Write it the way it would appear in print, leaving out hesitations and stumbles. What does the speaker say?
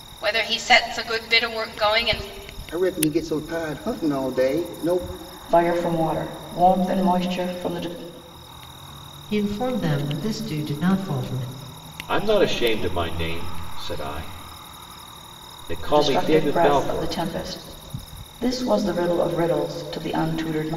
Whether he sets a good bit of work going and... I reckon he gets so tired hunting all day. Nope. Fire from water, warmth and moisture from the... He informed them that this dew did not fall from it. I'm not ashamed of my name, said I. They call me David Balfour. Of the tempest. This was the riddle of riddles to the untutored